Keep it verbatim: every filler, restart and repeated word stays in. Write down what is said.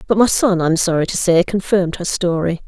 But my son, I'm sorry to say, confirmed her story.